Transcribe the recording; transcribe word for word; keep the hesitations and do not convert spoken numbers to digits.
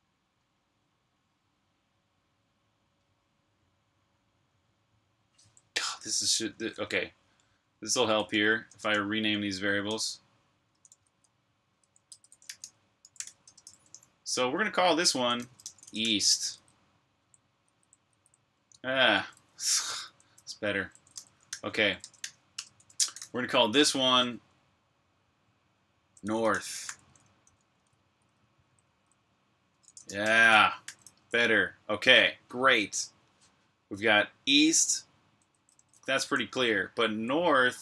This is okay. This will help here if I rename these variables. So we're going to call this one east. Ah, it's better. Okay. We're going to call this one north. Yeah, better. Okay, great. We've got east. That's pretty clear. But north,